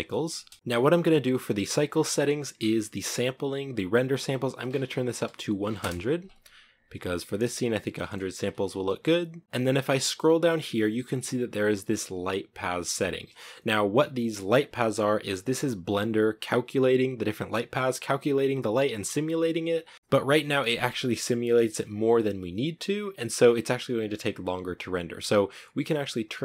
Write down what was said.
cycles. Now what I'm going to do for the cycle settings is the sampling, the render samples. I'm going to turn this up to 100 because for this scene I think 100 samples will look good. And then if I scroll down here, you can see that there is this light paths setting. Now what these light paths are is this is Blender calculating the different light paths, calculating the light and simulating it. But right now it actually simulates it more than we need to, and so it's actually going to take longer to render. So we can actually turn